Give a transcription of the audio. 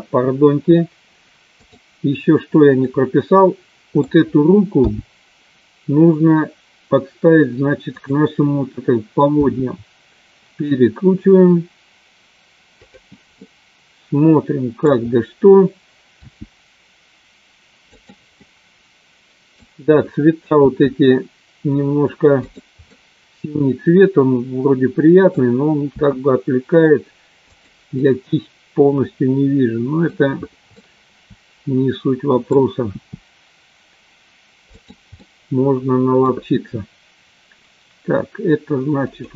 пардоньте. Еще что я не прописал. Вот эту руку нужно подставить, значит, к нашему вот этой поводням. Перекручиваем. Смотрим, как да что. Да, цвета вот эти немножко синий цвет, он вроде приятный, но он как бы отвлекает. Я кисть полностью не вижу, но это не суть вопроса. Можно наловчиться. Так, это значит